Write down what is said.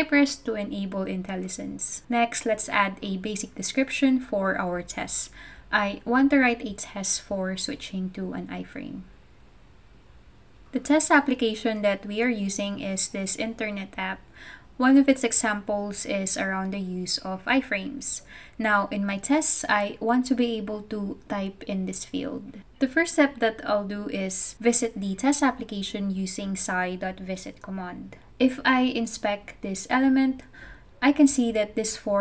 press to enable IntelliSense. Next, let's add a basic description for our test. I want to write a test for switching to an iframe. The test application that we are using is this internet app. One of its examples is around the use of iframes. Now, in my tests, I want to be able to type in this field. The first step that I'll do is visit the test application using psi.visit command. If I inspect this element, I can see that this form